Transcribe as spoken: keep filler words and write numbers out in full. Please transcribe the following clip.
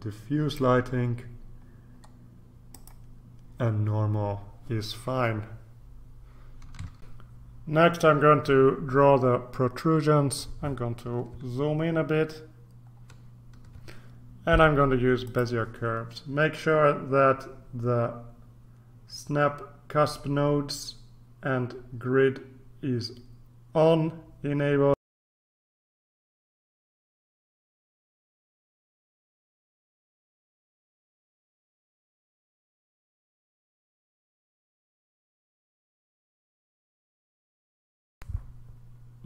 diffuse lighting, and normal is fine. Next I'm going to draw the protrusions. I'm going to zoom in a bit, and I'm going to use Bezier curves. Make sure that the snap cusp nodes and grid is on, enabled.